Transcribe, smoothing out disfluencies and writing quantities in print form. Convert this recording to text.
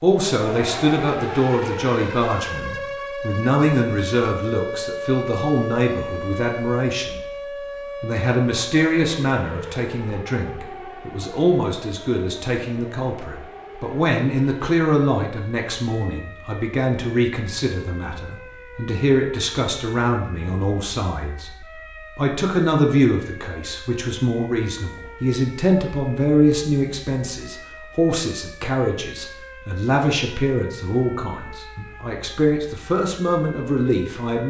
Also, they stood about the door of the Jolly Bargemen, with knowing and reserved looks that filled the whole neighbourhood with admiration, and they had a mysterious manner of taking their drink that was almost as good as taking the culprit. But when, in the clearer light of next morning, I began to reconsider the matter, and to hear it discussed around me on all sides, I took another view of the case, which was more reasonable. He is intent upon various new expenses, horses and carriages, and lavish appearance of all kinds. I experienced the first moment of relief I had